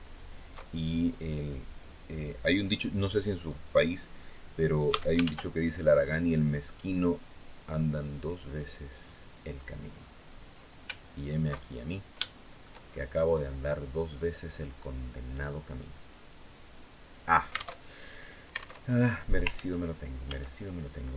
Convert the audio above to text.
Y hay un dicho, no sé si en su país, pero hay un dicho que dice: el haragán y el mezquino andan 2 veces el camino. Y heme aquí a mí, que acabo de andar 2 veces el condenado camino. Merecido me lo tengo, merecido me lo tengo.